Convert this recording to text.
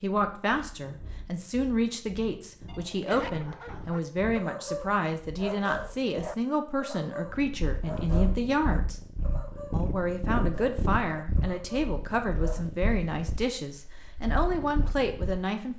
He walked faster, and soon reached the gates, which he opened, and was very much surprised that he did not see a single person or creature in any of the yards, where he found a good fire, and a table covered with some very nice dishes, and only one plate with a knife and